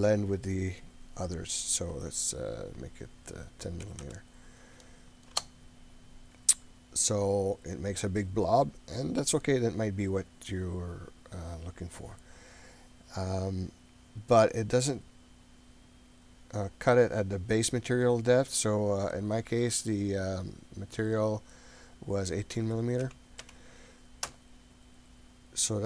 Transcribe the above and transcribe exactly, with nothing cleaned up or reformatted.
blend with the others. So let's uh, make it uh, ten millimeter. So it makes a big blob, and that's okay. That might be what you're uh, looking for, um, but it doesn't uh, cut it at the base material depth. So uh, in my case, the um, material was eighteen millimeter. So